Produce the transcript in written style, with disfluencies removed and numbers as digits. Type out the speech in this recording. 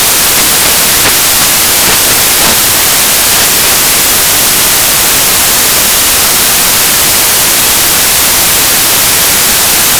(no speech)